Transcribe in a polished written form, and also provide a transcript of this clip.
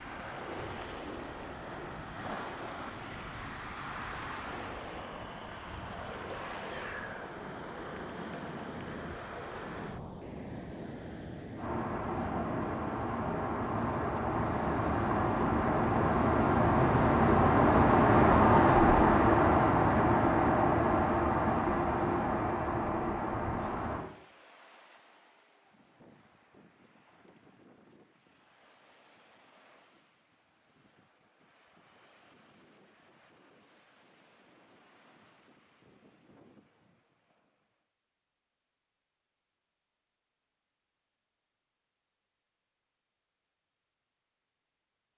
(no speech)